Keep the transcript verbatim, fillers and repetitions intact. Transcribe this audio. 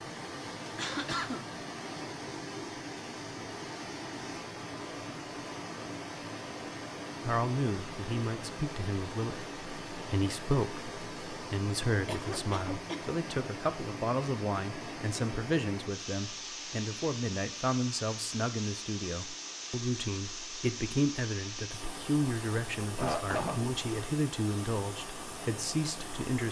Carl knew that he might speak to him of Lily, and he spoke, and was heard with a smile. So they took a couple of bottles of wine and some provisions with them, and before midnight found themselves snug in the studio. Old routine, it became evident that the peculiar direction of his art in which he had hitherto indulged had ceased to interest